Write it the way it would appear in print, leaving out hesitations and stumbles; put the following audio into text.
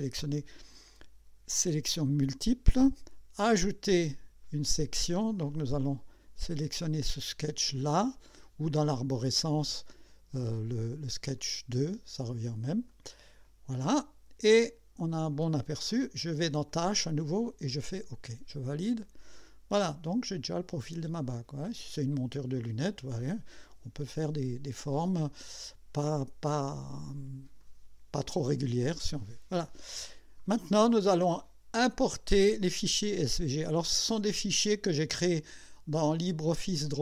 sélectionner sélection multiple, ajouter une section, donc nous allons sélectionner ce sketch là, ou dans l'arborescence le sketch 2, ça revient au même. Voilà, et on a un bon aperçu. Je vais dans tâches à nouveau et je fais OK, je valide. Voilà, donc j'ai déjà le profil de ma bague. Ouais, si c'est une monture de lunettes, voilà, on peut faire des formes pas trop régulières si on veut. Voilà. Maintenant, nous allons importer les fichiers SVG. Alors, ce sont des fichiers que j'ai créés dans LibreOffice Draw